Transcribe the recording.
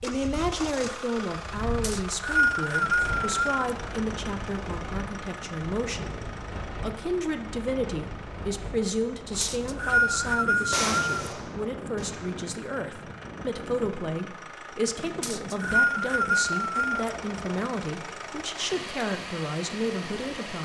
In the imaginary film of Our Lady Springfield, described in the chapter on Architecture in Motion, a kindred divinity is presumed to stand by the side of the statue when it first reaches the earth. Photoplay is capable of that delicacy and that informality which should characterize neighborhood enterprise.